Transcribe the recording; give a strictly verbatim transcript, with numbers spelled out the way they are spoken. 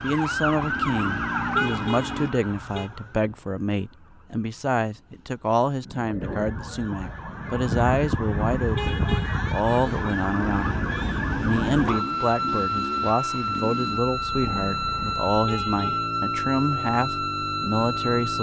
Being the son of a king, he was much too dignified to beg for a mate, and besides, it took all his time to guard the sumac. But his eyes were wide open to all that went on around him, and he envied the blackbird, his glossy, devoted little sweetheart, with all his might. A trim, half military